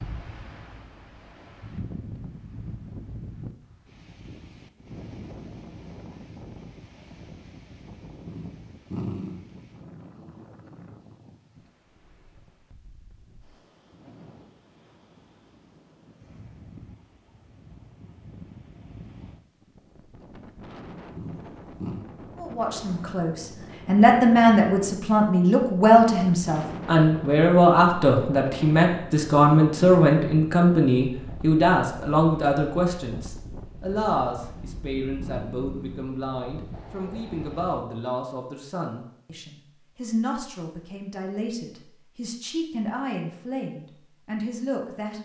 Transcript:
Watch them close, and let the man that would supplant me look well to himself. And wherever after that he met this government servant in company, he would ask, along with other questions. Alas, his parents had both become blind from weeping about the loss of their son. His nostril became dilated, his cheek and eye inflamed, and his look that